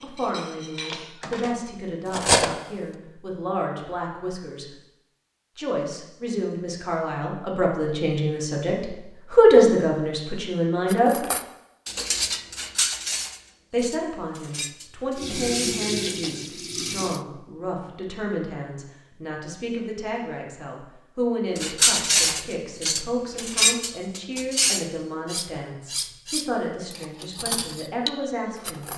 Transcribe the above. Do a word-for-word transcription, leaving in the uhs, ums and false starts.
A foreign lady, the best he could adopt out here, with large black whiskers. Joyce, resumed Miss Carlyle, abruptly changing the subject, who does the governess put you in mind of? They set upon him, twenty-four hands deep, strong, rough, determined hands, not to speak of the Tagrags held, who went in with cuffs and kicks and pokes and taunts and cheers and a demonic dance. He thought it the strangest question that ever was asked him.